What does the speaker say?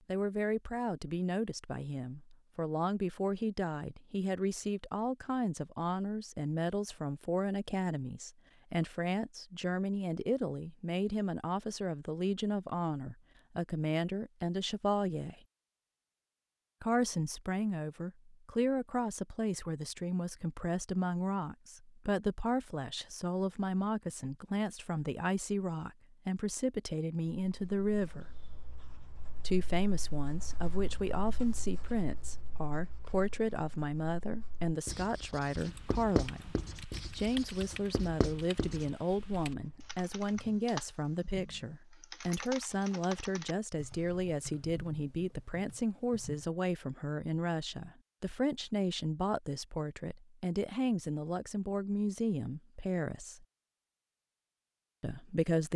They were very proud to be noticed by him, for long before he died he had received all kinds of honors and medals from foreign academies, and France, Germany, and Italy made him an officer of the Legion of Honor, a commander, and a chevalier. Carson sprang over, clear across a place where the stream was compressed among rocks, but the parfleche sole of my moccasin glanced from the icy rock and precipitated me into the river. 2 famous ones, of which we often see prints, are Portrait of My Mother and the Scotch writer Carlyle. James Whistler's mother lived to be an old woman, as one can guess from the picture, and her son loved her just as dearly as he did when he beat the prancing horses away from her in Russia. The French nation bought this portrait, and it hangs in the Luxembourg Museum, Paris. Because